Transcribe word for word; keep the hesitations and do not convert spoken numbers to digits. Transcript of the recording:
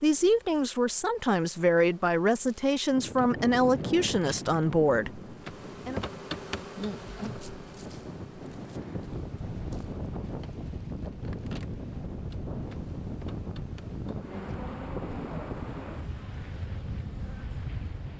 These evenings were sometimes varied by recitations from an elocutionist on board. And